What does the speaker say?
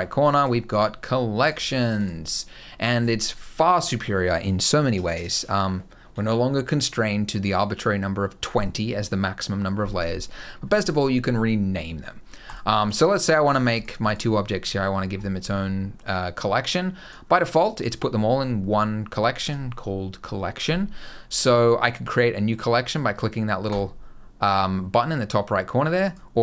corner, we've got collections, and it's far superior in so many ways. We're no longer constrained to the arbitrary number of 20 as the maximum number of layers, but best of all, you can rename them. So let's say I want to make my 2 objects here, I want to give them its own collection. By default, it's put them all in one collection called collection. So I could create a new collection by clicking that little button in the top right corner there, or